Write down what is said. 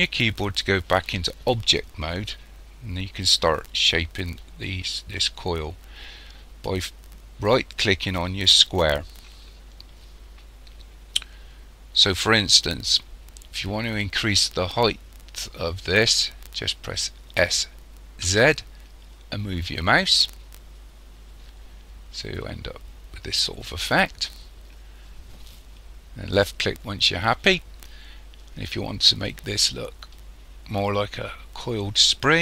your keyboard to go back into object mode, and you can start shaping this coil by right clicking on your square. So for instance, if you want to increase the height of this, just press SZ and move your mouse, so you end up with this sort of effect. And left click once you're happy. And if you want to make this look more like a coiled spring,